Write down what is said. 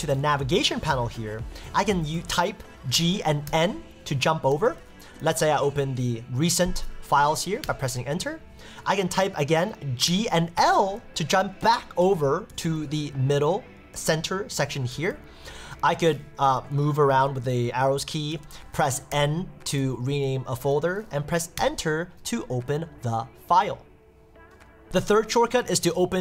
to the navigation panel here, I can type G and N to jump over. Let's say I open the recent files here by pressing enter. I can type again G and L to jump back over to the middle center section here. I could move around with the arrows key, press N to rename a folder, and press enter to open the file. The third shortcut is to open